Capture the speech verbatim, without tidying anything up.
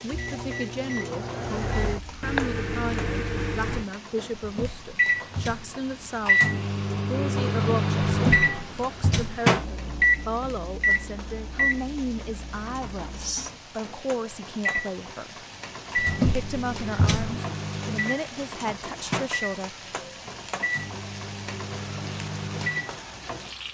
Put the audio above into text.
With the Vicar-General concurred Cranmer the Primate, Latimer Bishop of Worcester, Jackson of Salisbury, Wolsey of Rochester, Fox of Hereford, Barlow of Saint James. Her name is Iris. Of course he can't play with her. Picked him up in her arms. In a minute his head touched her shoulder.